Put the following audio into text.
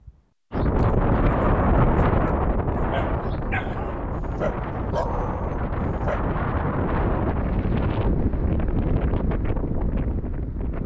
(no speech)